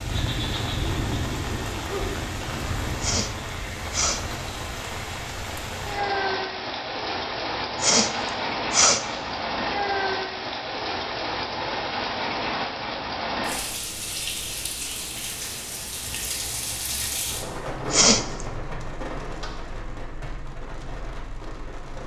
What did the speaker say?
(no speech)